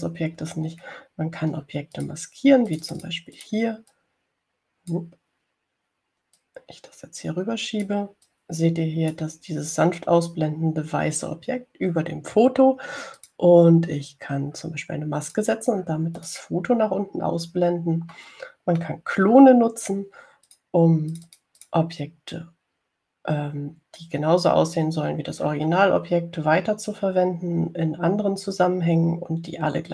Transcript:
Objektes nicht. Man kann Objekte maskieren, wie zum Beispiel hier. Wenn ich das jetzt hier rüberschiebe, seht ihr hier, dass dieses sanft ausblendende weiße Objekt über dem Foto, und ich kann zum Beispiel eine Maske setzen und damit das Foto nach unten ausblenden. Man kann Klone nutzen, um Objekte, die genauso aussehen sollen wie das Originalobjekt, weiter zu verwenden in anderen Zusammenhängen und die alle gleich